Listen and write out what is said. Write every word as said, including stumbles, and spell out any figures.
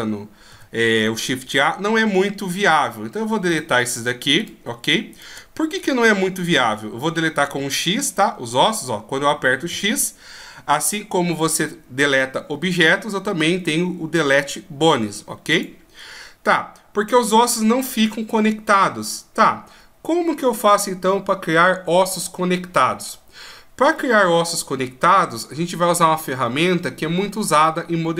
é, o Shift A, não é muito viável. Então eu vou deletar esses daqui, ok? Por que que não é muito viável? Eu vou deletar com o X, tá? Os ossos, ó, quando eu aperto o X, assim como você deleta objetos, eu também tenho o delete bones, ok? Tá, porque os ossos não ficam conectados, tá? Como que eu faço então para criar ossos conectados? Para criar ossos conectados, a gente vai usar uma ferramenta que é muito usada em modelagem.